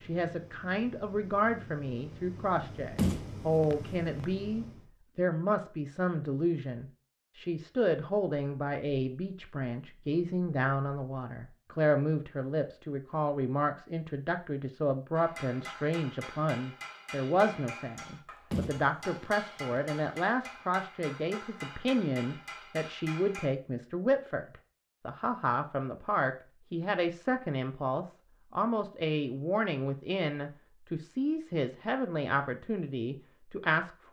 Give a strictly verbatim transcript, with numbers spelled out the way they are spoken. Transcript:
She has a kind of regard for me through Crossjay. Oh, can it be? There must be some delusion. She stood holding by a beech branch, gazing down on the water. Clara moved her lips to recall remarks introductory to so abrupt and strange a pun. There was no sound, but the doctor pressed for it, and at last Crossjay gave his opinion that she would take Mister Whitford. The ha-ha from the park, he had a second impulse, almost a warning within, to seize his heavenly opportunity to ask